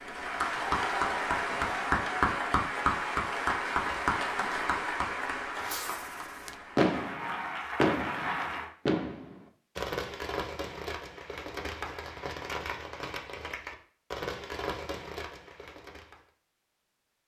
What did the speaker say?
(no speech)